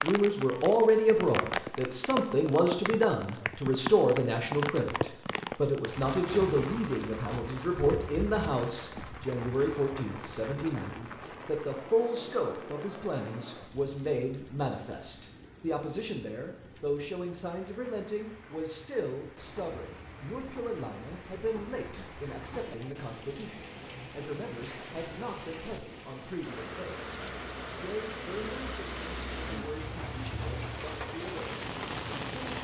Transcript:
Rumors were already abroad that something was to be done to restore the national credit. But it was not until the reading of Hamilton's report in the House, January 14, 1790, that the full scope of his plans was made manifest. The opposition there, though showing signs of relenting, was still stubborn. North Carolina had been late in accepting the Constitution, and her members had not been present on previous days. James firmly insisted